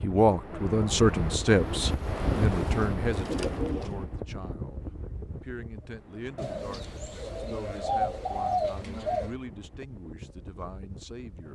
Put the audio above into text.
He walked with uncertain steps, then returned hesitantly toward the child, peering intently into the darkness, as though his half-blind eyes could really distinguish the divine Savior